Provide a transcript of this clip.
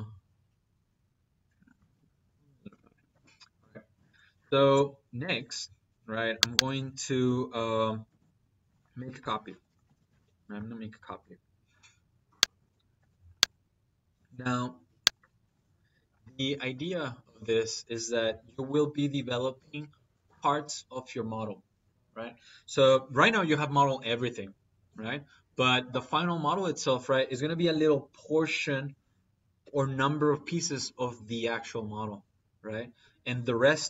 So next, right, I'm going to make a copy. I'm going to make a copy. Now, the idea of this is that you will be developing parts of your model, right? So right now you have modeled everything, right? But the final model itself, right, is going to be a little portion or number of pieces of the actual model, right? And the rest